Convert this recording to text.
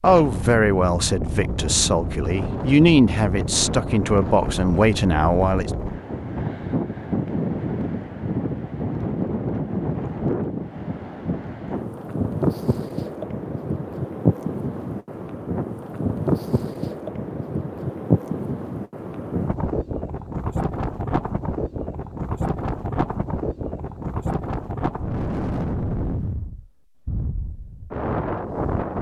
"Oh, very well," said Victor sulkily. "You needn't have it stuck into a box and wait an hour while it's..."